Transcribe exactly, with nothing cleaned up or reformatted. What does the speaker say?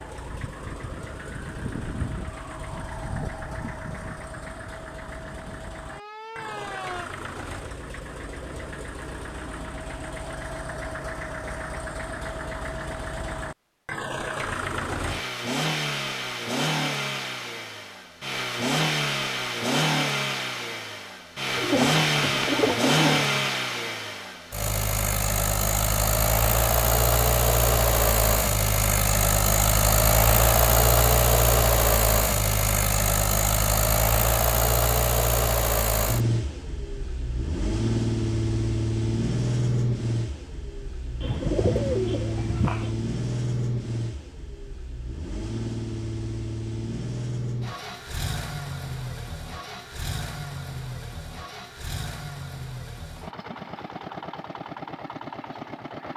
(no speech)